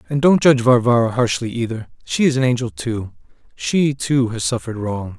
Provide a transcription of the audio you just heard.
And don't judge Varvara harshly either. She is an angel too. She too has suffered wrong.